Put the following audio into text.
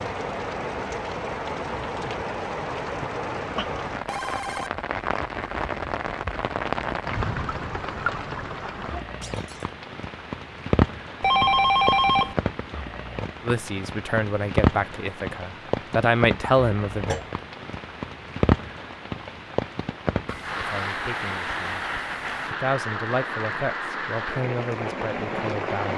Ulysses returned when I get back to Ithaca, that I might tell him of the taking with me 1,000 delightful effects while playing over these brightly colored ballads.